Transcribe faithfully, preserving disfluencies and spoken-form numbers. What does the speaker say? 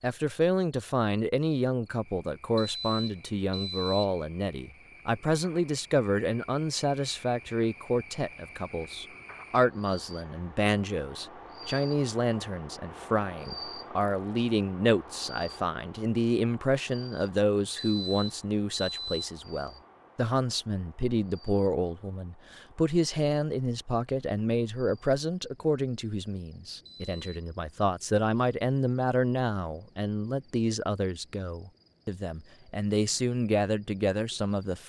After failing to find any young couple that corresponded to young Viral and Nettie, I presently discovered an unsatisfactory quartet of couples. Art muslin and banjos, Chinese lanterns and frying are leading notes, I find, in the impression of those who once knew such places well. The huntsman pitied the poor old woman, put his hand in his pocket, and made her a present according to his means. It entered into my thoughts that I might end the matter now, and let these others go. Of them, and they soon gathered together some of the